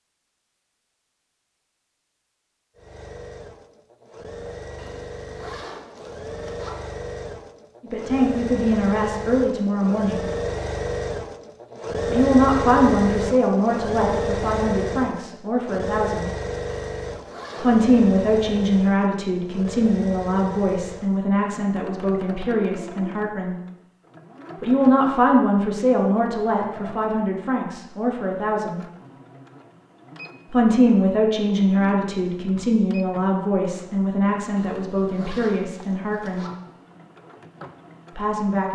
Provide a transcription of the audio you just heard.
But Tank, we could be in Arras early tomorrow morning. You will not find one for sale nor to let for 500 francs, or for 1,000. Fantine, without changing her attitude, continued in a loud voice, and with an accent that was both imperious and heart-rending. But you will not find one for sale nor to let for 500 francs, or for 1,000. Fantine, without changing her attitude, continued in a loud voice, and with an accent that was both imperious and heart-rending. Passing back